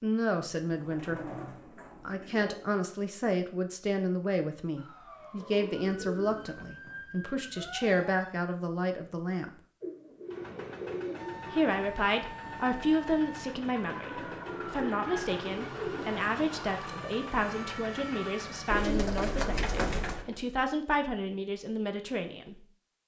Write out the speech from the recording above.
"No," said Midwinter. "I can't honestly say it would stand in the way with me." He gave the answer reluctantly, and pushed his chair back out of the light of the lamp. "Here," I replied, "are a few of them that stick in my memory. If I'm not mistaken, an average depth of 8,200 meters was found in the North Atlantic, and 2,500 meters in the Mediterranean."